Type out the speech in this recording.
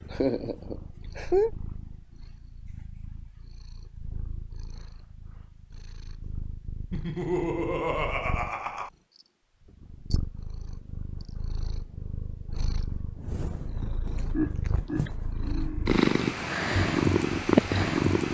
(no speech)